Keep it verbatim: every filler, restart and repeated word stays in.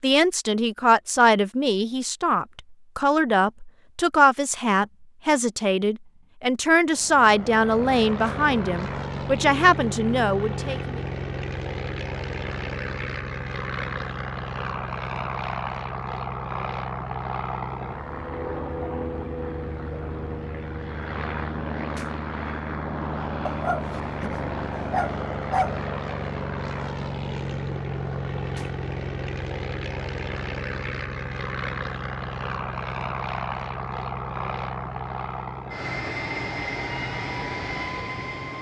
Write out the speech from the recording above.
The instant he caught sight of me, he stopped, colored up, took off his hat, hesitated, and turned aside down a lane behind him, which I happened to know would take me.